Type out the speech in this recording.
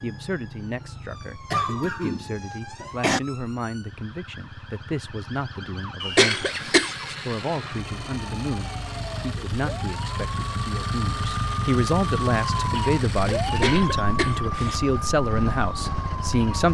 The absurdity next struck her, and with the absurdity flashed into her mind the conviction that this was not the doing of a vampire, for of all creatures under the moon, he could not be expected to be a goose. He resolved at last to convey the body for the meantime into a concealed cellar in the house, seeing something